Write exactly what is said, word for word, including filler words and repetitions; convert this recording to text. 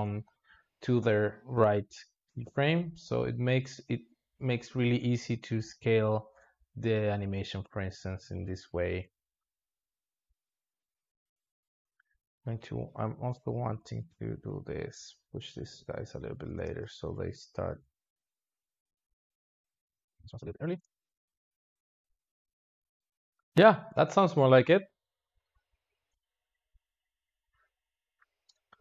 um, to their right frame. So it makes it makes really easy to scale the animation, for instance, in this way. I'm, to, I'm also wanting to do this, push these guys a little bit later so they start. Sounds a bit early. Yeah, that sounds more like it.